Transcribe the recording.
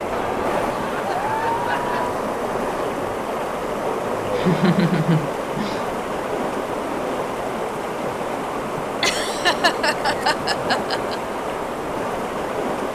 (no speech)